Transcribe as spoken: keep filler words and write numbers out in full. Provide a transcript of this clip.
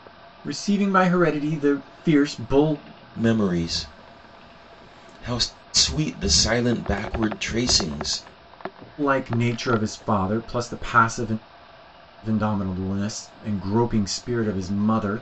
receiving by heredity the fierce bull memories. How sweet the silent backward tracings, like nature of his father, plus the passive indomitableness and groping spirit of his mother.